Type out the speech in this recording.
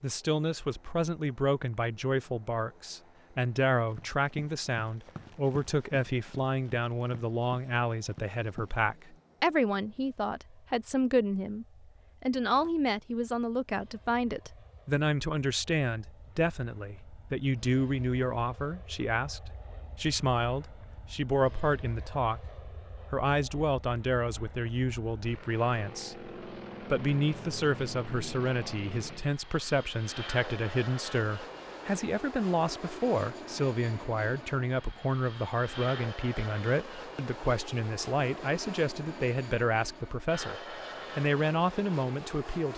The stillness was presently broken by joyful barks, and Darrow, tracking the sound, overtook Effie flying down one of the long alleys at the head of her pack. Everyone, he thought, had some good in him, and in all he met he was on the lookout to find it. Then I'm to understand, definitely, that you do renew your offer? She asked. She smiled. She bore a part in the talk. Her eyes dwelt on Darrow's with their usual deep reliance. But beneath the surface of her serenity, his tense perceptions detected a hidden stir. Has he ever been lost before? Sylvia inquired, turning up a corner of the hearth rug and peeping under it. With the question in this light, I suggested that they had better ask the professor, and they ran off in a moment to appeal